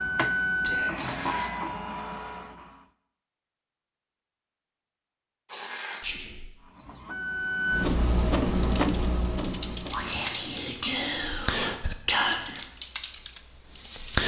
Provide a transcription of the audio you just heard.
Whatever you do, don't